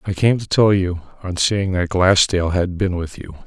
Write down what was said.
I came to tell you, on seeing that Glassdale had been with you.